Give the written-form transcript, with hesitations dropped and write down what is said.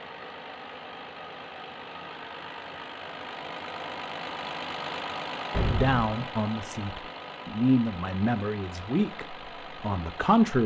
Down on the seat mean that my memory is weak. On the contrary,